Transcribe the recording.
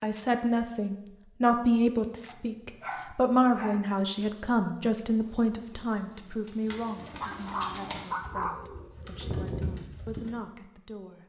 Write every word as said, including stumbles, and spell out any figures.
I said nothing, not being able to speak, but marveling how she had come just in the point of time to prove me wrong, having my head in front. When she went on, there was a knock at the door.